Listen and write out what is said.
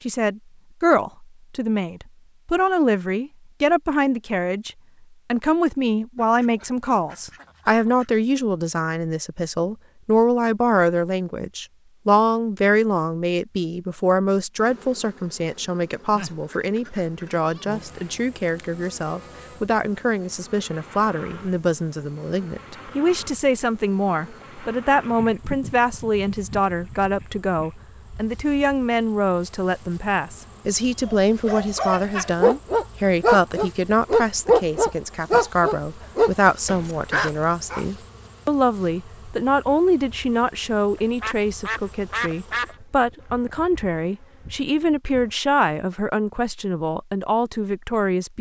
She said, "Girl," to the maid, "put on a livery, get up behind the carriage, and come with me while I make some calls." I have not their usual design in this epistle, nor will I borrow their language. Long, very long may it be before a most dreadful circumstance shall make it possible for any pen to draw a just and true character of yourself without incurring a suspicion of flattery in the bosoms of the malignant. He wished to say something more, but at that moment Prince Vasíli and his daughter got up to go, and the 2 young men rose to let them pass. Is he to blame for what his father has done? Harry felt that he could not press the case against Captain Scarborough without some want of generosity. So lovely that not only did she not show any trace of coquetry, but, on the contrary, she even appeared shy of her unquestionable and all too victorious